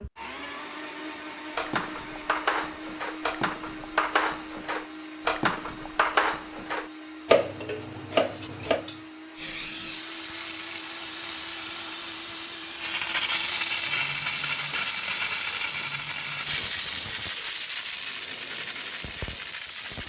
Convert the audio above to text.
(no speech)